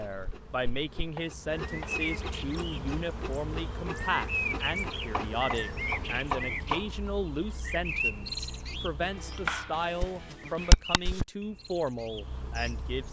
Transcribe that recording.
by making his sentences too uniformly compact and periodic, and an occasional loose sentence prevents the style from becoming too formal and gives